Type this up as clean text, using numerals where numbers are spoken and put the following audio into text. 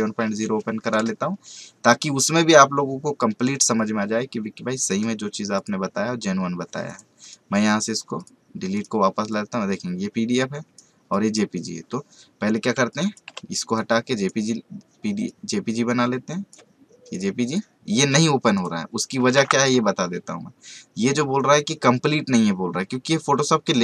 7.0 open करा लेता हूँ ताकि उसमें भी आप लोगों को कंप्लीट समझ में आ जाए कि विक्की भाई सही में जो चीज़ आपने बताया जेन्युइन बताया है। मैं यहाँ से इसको डिलीट को वापस लाता हूँ। देखेंगे ये PDF है और ये JPG है। तो पहले क्या करते हैं, इसको हटा के JPG बना लेते हैं। ये JPG ये नहीं ओपन हो रहा है, उसकी वजह क्या है ये बता देता हूँ मैं। ये जो बोल रहा है कि कंप्लीट नहीं है बोल रहा है, क्योंकि ये फोटोशॉप के